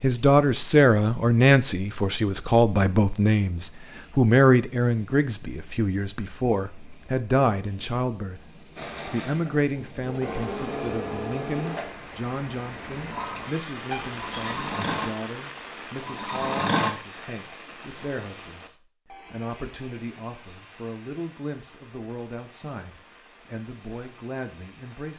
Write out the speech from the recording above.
His daughter Sarah, or Nancy, for she was called by both names, who married Aaron Grigsby a few years before, had died in childbirth. The emigrating family consisted of the Lincolns, John Johnston, Mrs. Lincoln's son and daughter, Mrs. Hall and Mrs. Hanks, with their husbands. An opportunity offered for a little glimpse of the world outside, and the boy gladly embraced it.